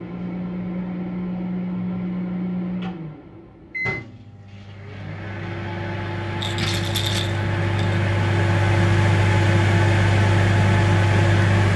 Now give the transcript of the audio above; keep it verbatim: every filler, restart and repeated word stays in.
(no speech)